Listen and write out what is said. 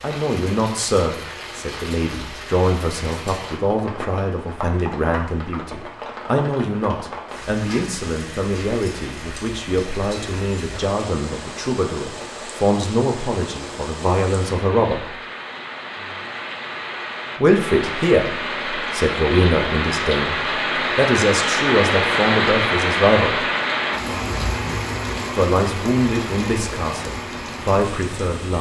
"I know you're not, sir," said the lady, drawing herself up with all the pride of offended rank and beauty. "I know you not, and the insolent familiarity with which you apply to me the jargon of the troubadour forms no apology for the violence of a robber." "Wilfrid, here," said Rowena in disdain. "That is as true as that Front de Bœuf is his rival. For lies wounded in this castle, 5 preferred